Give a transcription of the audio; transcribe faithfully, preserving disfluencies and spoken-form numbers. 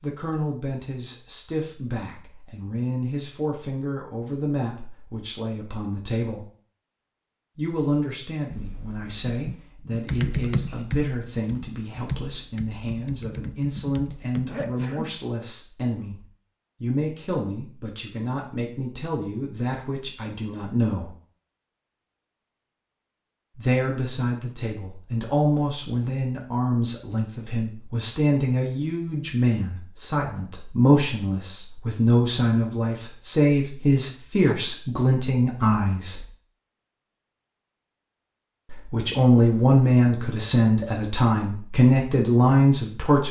The colonel bent his stiff back and ran his forefinger over the map which lay upon the table. "You will understand me when I say that it is a bitter thing to be helpless in the hands of an insolent and remorseless enemy. You may kill me, but you cannot make me tell you that which I do not know." There beside the table, and almost within arm's length of him, was standing a huge man, silent, motionless, with no sign of life save his fierce glinting eyes, which only one man could ascend at a time, connected lines of torch